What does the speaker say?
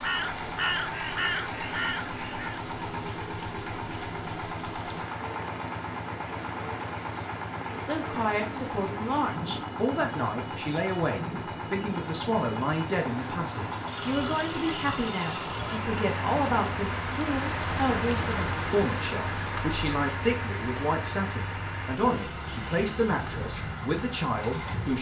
Don't cry ever so close to launch. All that night she lay awake, thinking of the swallow lying dead in the passage. You are going to be happy now, and forget all about this cruel, ugly walnut shell, which she lined thickly with white satin, and on it she placed the mattress with the child, who